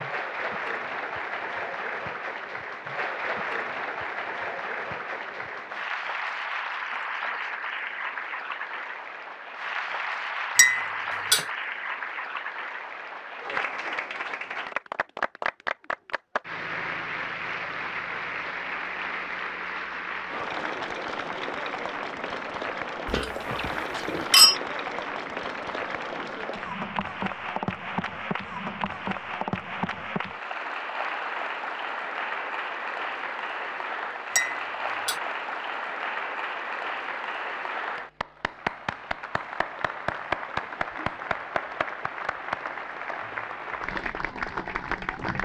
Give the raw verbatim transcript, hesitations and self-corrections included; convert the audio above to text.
(no speech)